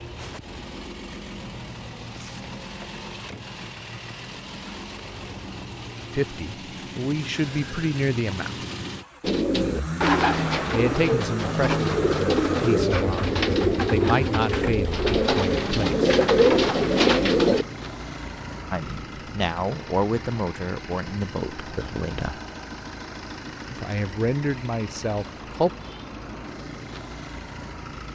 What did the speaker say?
$50. We should be pretty near the amount. They had taken some refreshment at the Peace Salon. They might not fail to keep going in place. Now, or with the motor, or in the boat with Helena. If I have rendered myself culpable,